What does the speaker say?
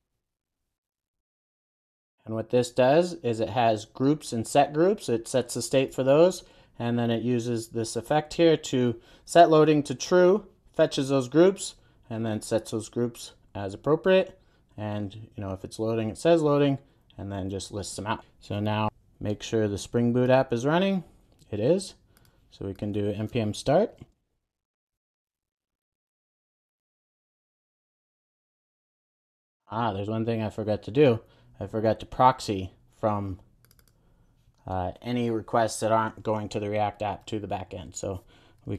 And what this does is it has groups and set groups. It sets the state for those, and then it uses this effect here to set loading to true, fetches those groups, and then sets those groups as appropriate. And if it's loading, it says loading, and then just lists them out. So now make sure the Spring Boot app is running. It is. So we can do npm start. There's one thing I forgot to do. I forgot to proxy from any requests that aren't going to the React app to the backend. So we